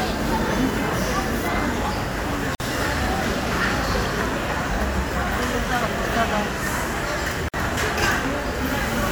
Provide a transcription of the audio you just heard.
(no speech)